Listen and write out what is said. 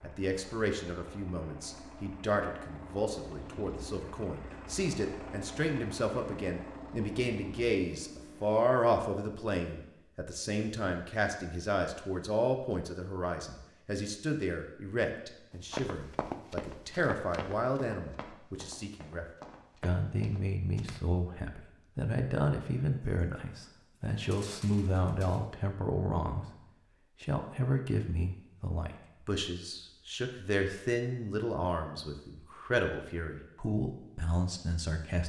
At the expiration of a few moments, he darted convulsively toward the silver coin, seized it, and straightened himself up again, and began to gaze far off over the plain, at the same time casting his eyes towards all points of the horizon, as he stood there erect and shivering, like a terrified wild animal which is seeking refuge. God, they made me so happy that I doubt if even paradise, that shall smooth out all temporal wrongs, shall ever give me the like. Bushes shook their thin little arms with incredible fury. Poole, balanced and sarcastic,